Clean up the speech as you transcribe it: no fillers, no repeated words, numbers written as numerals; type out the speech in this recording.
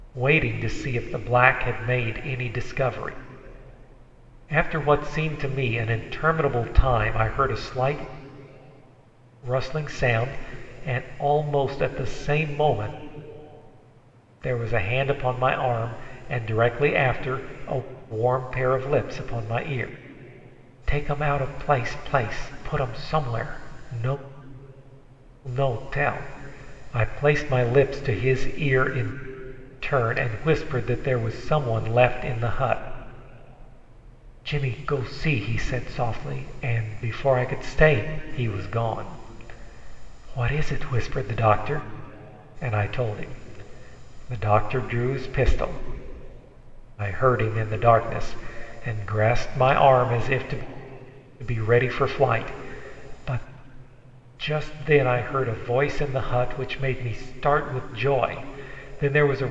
waiting to see if the black had made any discovery. After what seemed to me an interminable time I heard a slight rustling sound, and almost at the same moment there was a hand upon my arm, and directly after a warm pair of lips upon my ear. "Take 'em out of place. Put 'em somewhere. No tell." I placed my lips to his ear in turn and whispered that there was someone left in the hut. "Jimmy, go see," he said softly, and before I could stay he was gone. "What is it?" whispered the doctor, and I told him. The doctor drew his pistol. I heard him in the darkness and grasped my arm as if to be ready for flight. But just then I heard a voice in the hut which made me start with joy. Then there was a